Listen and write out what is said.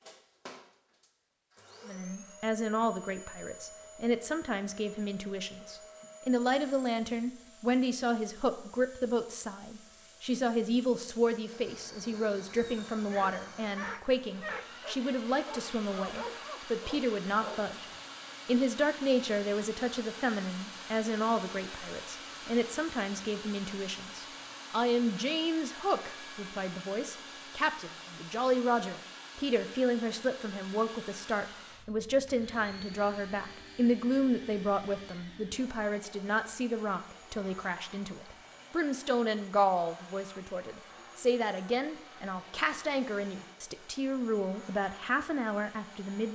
as in all the great pirates, and it sometimes gave him intuitions. In the light of the lantern, Wendy saw his hook grip the boat's side. She saw his evil, swarthy face as he rose, dripping from the water, and, quaking, she would have liked to swim away, but Peter would not budge. In his dark nature there was a touch of the feminine, as in all the great pirates, and it sometimes gave him intuitions. "I am James Hook," replied the voice, "captain of the Jolly Roger." Peter, feeling her slip from him, woke with a start, and was just in time to draw her back. In the gloom that they brought with them, the two pirates did not see the rock till they crashed into it. "Brimstone and gall," the voice retorted. "Say that again, and I'll cast anchor in you." Stick to your rule. About half an hour after the